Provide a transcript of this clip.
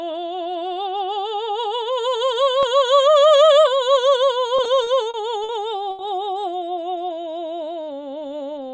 (no speech)